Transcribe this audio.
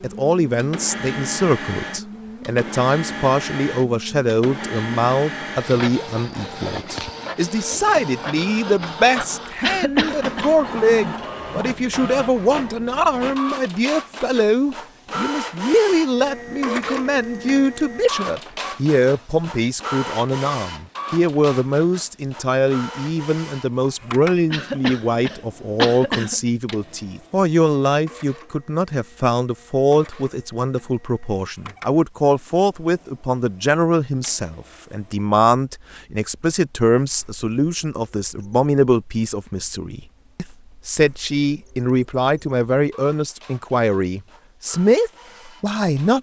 At all events they encircled, and at times partially overshadowed a mouth utterly unequaled. "Is decidedly the best hand at a pork leg, but if you should ever want an arm, my dear fellow, you must really let me recommend you to Bishop." Here Pompey screwed on an arm. Here were the most entirely even and the most brilliantly white of all conceivable teeth. For your life you could not have found a fault with its wonderful proportion. I would call forthwith upon the general himself, and demand in explicit terms a solution of this abominable piece of mystery. Said she, in reply to my very earnest inquiry. "Smith? Why, not